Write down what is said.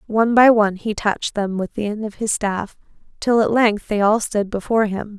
One by one he touched them with the end of his staff, till at length they all stood before him.